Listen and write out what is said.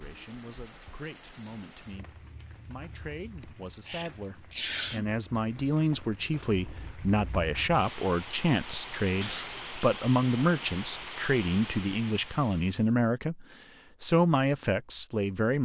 celebration was a great moment to me. My trade was a saddler, and as my dealings were chiefly not by a shop or chance trade, but among the merchants trading to the English colonies in America, so my effects lay very